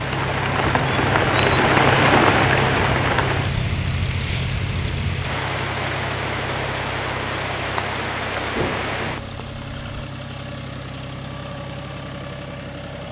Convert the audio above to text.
(no speech)